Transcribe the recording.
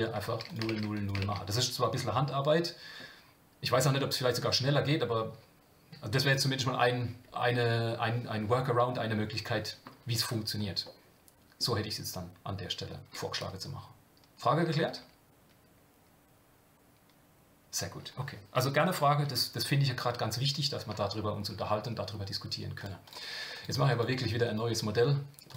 einfach 0, 0, 0 machen. Das ist zwar ein bisschen Handarbeit, ich weiß auch nicht, ob es vielleicht sogar schneller geht, aber also das wäre jetzt zumindest mal ein Workaround, eine Möglichkeit, wie es funktioniert. So hätte ich es jetzt dann an der Stelle vorgeschlagen zu machen. Frage geklärt? Sehr gut, okay. Also gerne Frage, das finde ich ja gerade ganz wichtig, dass wir darüber uns unterhalten und darüber diskutieren können. Jetzt mache ich aber wirklich wieder ein neues Modell.